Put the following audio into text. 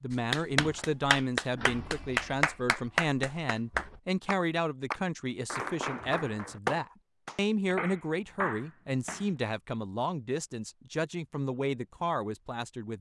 The manner in which the diamonds have been quickly transferred from hand to hand and carried out of the country is sufficient evidence of that. They came here in a great hurry and seemed to have come a long distance, judging from the way the car was plastered with